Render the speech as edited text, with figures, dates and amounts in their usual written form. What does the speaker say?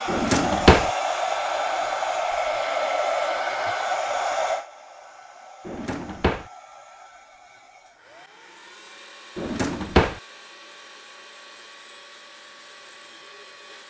(no speech)